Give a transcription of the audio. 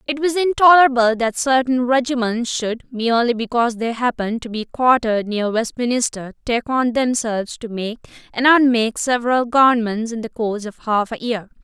It was intolerable that certain regiments should, merely because they happened to be quartered near Westminster, take on themselves to make and unmake several governments in the course of half a year.